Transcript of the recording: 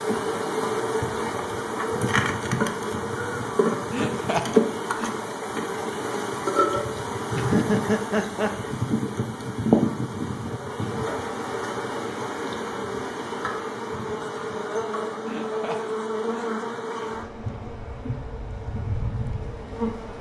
(no speech)